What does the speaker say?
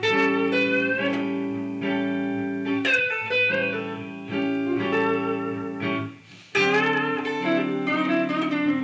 (no speech)